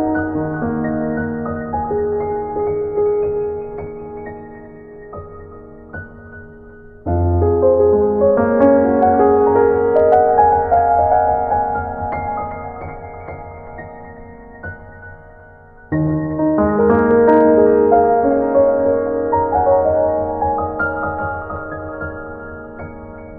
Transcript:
(no speech)